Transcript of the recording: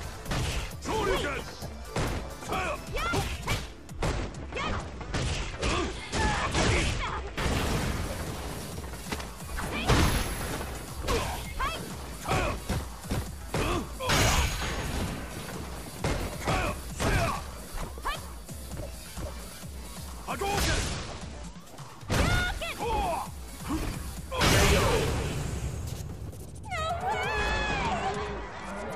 (no speech)